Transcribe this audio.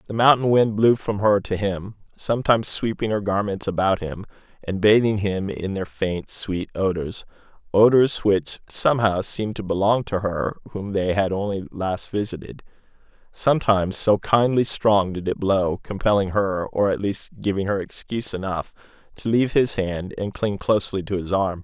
The mountain wind blew from her to him, sometimes sweeping her garments about him and bathing him in their faint, sweet odors, odors which somehow seemed to belong to her whom they had only last visited. Sometimes so kindly strong did it blow, compelling her, or at least giving her excuse enough, to leave his hand and cling closely to his arm.